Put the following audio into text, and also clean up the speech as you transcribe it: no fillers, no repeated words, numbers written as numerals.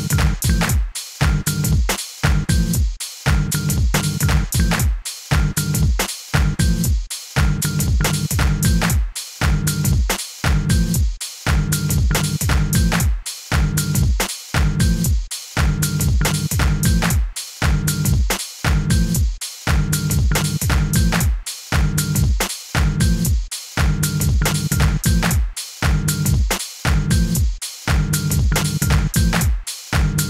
(no speech)